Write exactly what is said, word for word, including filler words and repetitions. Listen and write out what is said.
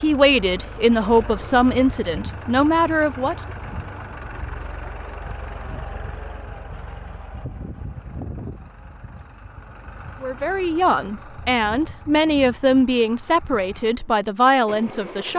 He waited in the hope of some incident, no matter of what. Were very young, and, many of them being separated by the violence of the